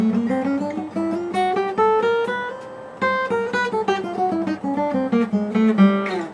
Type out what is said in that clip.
(no speech)